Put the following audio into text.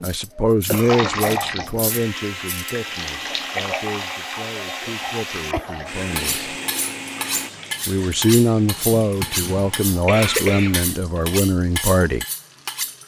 I suppose Mills waits for 12 inches and thickness. That is, the flow is too slippery for the ponies. We were soon on the flow to welcome the last remnant of our wintering party.